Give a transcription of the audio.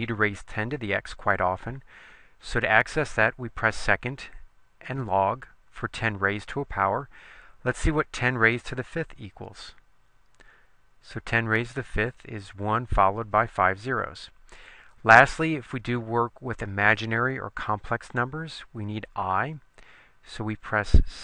need to raise 10 to the x quite often. So to access that, we press second and log for 10 raised to a power. Let's see what 10 raised to the 5th equals. So 10 raised to the 5th is 1 followed by 5 zeros. Lastly, if we do work with imaginary or complex numbers, we need I. So we press